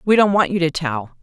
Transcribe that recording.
We don't want you to tell.